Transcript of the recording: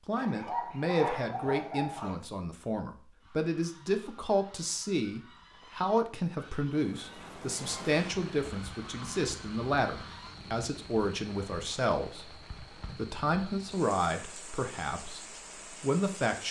Climate may have had great influence on the former, but it is difficult to see how it can have produced the substantial difference which exists in the latter, as its origin with ourselves. The time has arrived, perhaps, when the fact